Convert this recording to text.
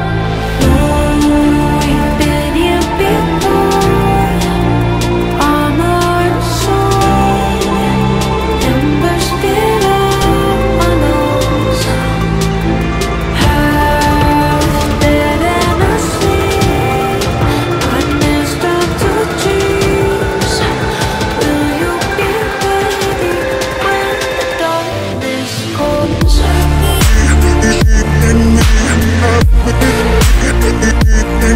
(no speech)